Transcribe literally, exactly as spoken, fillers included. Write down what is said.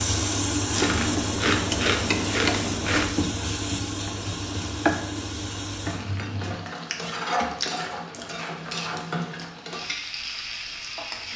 (no speech)